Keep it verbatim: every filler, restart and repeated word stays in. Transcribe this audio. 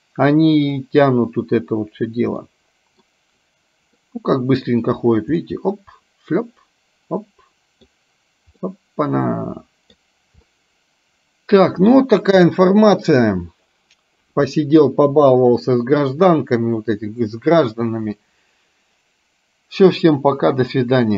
они тянут вот это вот все дело. Ну, как быстренько ходит, видите, оп, шлеп, оп, опа-на. Так, ну вот такая информация. Посидел, побаловался с гражданками, вот этих, с гражданами. Все, всем пока, до свидания.